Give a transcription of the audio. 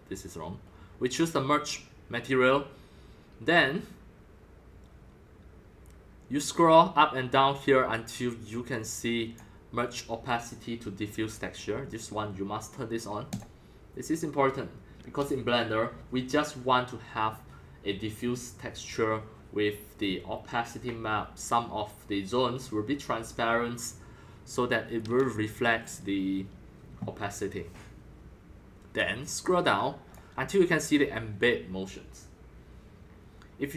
this is wrong. We choose the merge material. Then you scroll up and down here until you can see merge opacity to diffuse texture. This one, you must turn this on. This is important because in Blender, we just want to have a diffuse texture with the opacity map. Some of the zones will be transparent so that it will reflect the opacity. Then scroll down until you can see the embed motions.